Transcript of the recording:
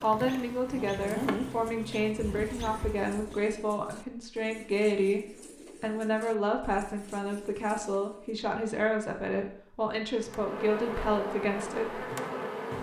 All then mingle together, forming chains and breaking off again with graceful, unconstrained gaiety. And whenever Love passed in front of the castle, he shot his arrows up at it, while Interest put gilded pellets against it.